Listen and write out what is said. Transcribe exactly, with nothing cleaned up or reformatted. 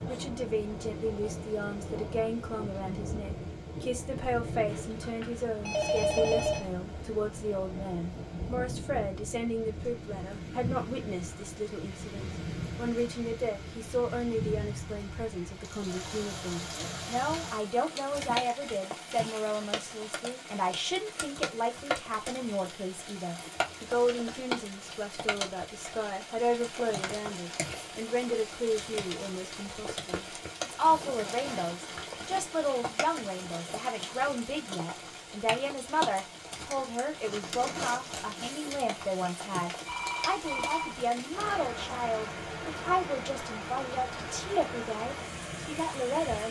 Richard Devine gently loosed the arms that again clung around his neck, kissed the pale face and turned his own, scarcely less pale, towards the old man. Maurice Frere, descending the poop ladder, had not witnessed this little incident. On reaching the deck, he saw only the unexplained presence of the convict uniform. No, I don't know as I ever did, said Morella mercilessly, and I shouldn't think it likely to happen in your case either. The golden crimson splashed all about the sky had overflowed around it, and rendered a clear view almost impossible. It's all full of rainbows, just little young rainbows that haven't grown big yet, and Diana's mother told her it was broken off a hanging lamp they once had. I believe I could be a model child if I were just invited out to tea every day. See that Loretta